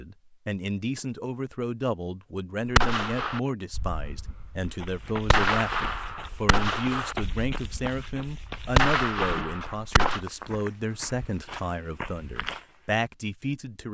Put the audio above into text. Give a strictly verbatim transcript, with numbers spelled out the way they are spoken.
An indecent overthrow doubled would render them yet more despised, and to their foes a laughter, for in view stood rank of seraphim, another row in posture to explode their second fire of thunder, back defeated to